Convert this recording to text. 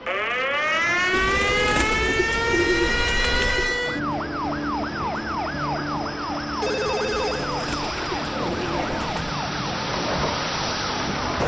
(no speech)